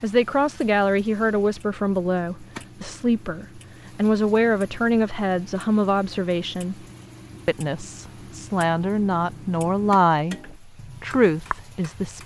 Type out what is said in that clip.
As they crossed the gallery, he heard a whisper from below, "The sleeper," and was aware of a turning of heads, a hum of observation. Witness, slander not nor lie. Truth is the